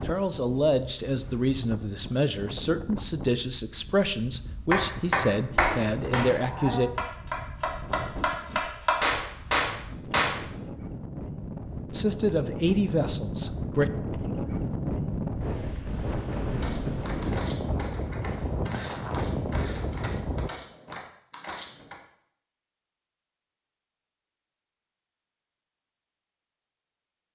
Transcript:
Charles alleged as the reason of this measure certain seditious expressions which, he said, had in their accusation consisted of 80 vessels, great